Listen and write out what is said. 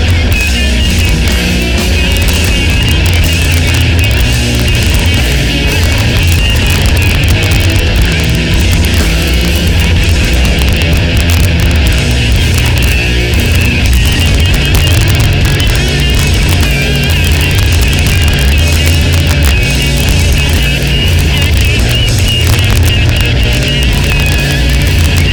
(no speech)